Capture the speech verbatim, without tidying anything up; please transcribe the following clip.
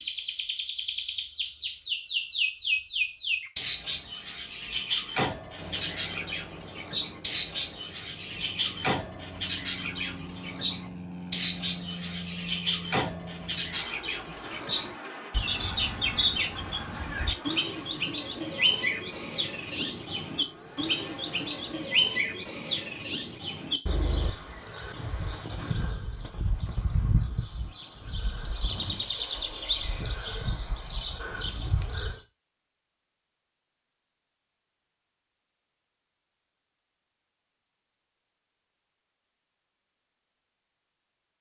(no speech)